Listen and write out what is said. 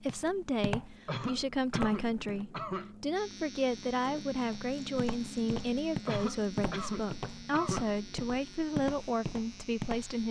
If someday you should come to my country, do not forget that I would have great joy in seeing any of those who have read this book. Also, to wait for the little orphan to be placed in his